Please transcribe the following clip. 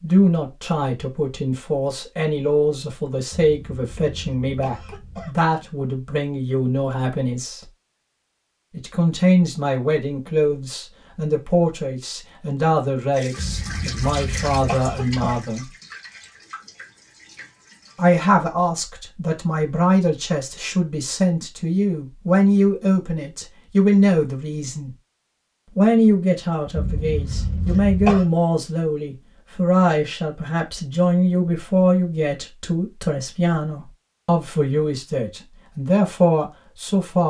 Do not try to put in force any laws for the sake of fetching me back. That would bring you no happiness. It contains my wedding clothes and the portraits and other relics of my father and mother. I have asked that my bridal chest should be sent to you. When you open it, you will know the reason. When you get out of the gates, you may go more slowly, for I shall perhaps join you before you get to Trespiano. Love for you is dead, and therefore, so far